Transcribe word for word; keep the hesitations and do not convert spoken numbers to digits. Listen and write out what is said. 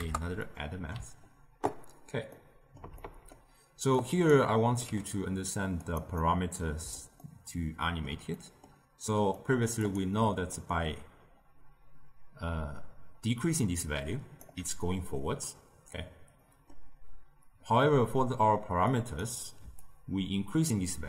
another add math. Okay. So here I want you to understand the parameters to animate it. So previously we know that by uh, decreasing this value, it's going forwards. Okay. However, for the, our parameters, we increasing this